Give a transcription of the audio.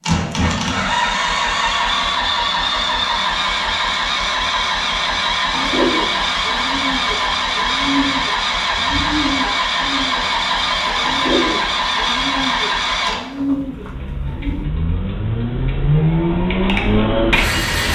(no speech)